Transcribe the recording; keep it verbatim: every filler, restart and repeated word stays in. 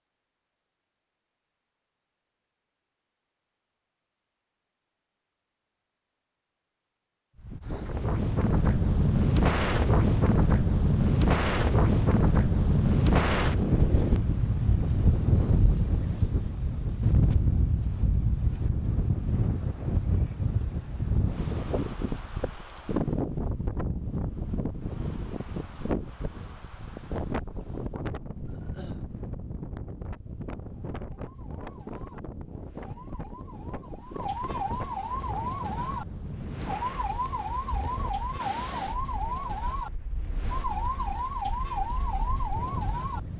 (no speech)